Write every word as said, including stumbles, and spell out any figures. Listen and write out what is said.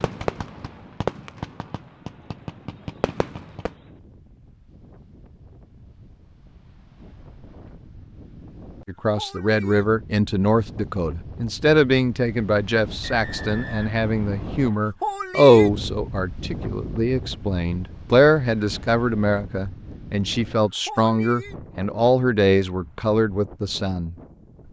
Across the Red River into North Dakota, instead of being taken by Jeff Saxton and having the humor oh so articulately explained. Claire had discovered America, and she felt stronger, and all her days were colored with the sun.